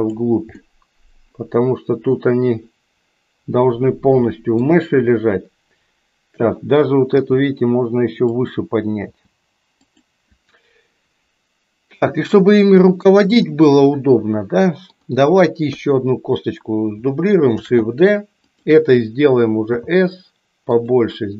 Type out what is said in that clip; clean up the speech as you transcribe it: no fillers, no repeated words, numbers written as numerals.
вглубь, потому что тут они должны полностью в меше лежать. Так, даже вот эту, видите, можно еще выше поднять. Так, и чтобы ими руководить было удобно, да, давайте еще одну косточку сдублируем, Shift D. Это сделаем уже S побольше.